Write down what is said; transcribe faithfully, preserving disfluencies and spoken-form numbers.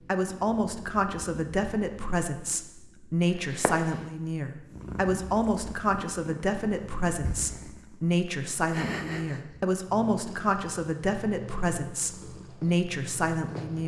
I was almost conscious of a definite presence, nature silently near. I was almost conscious of a definite presence, nature silently near. I was almost conscious of a definite presence, nature silently near.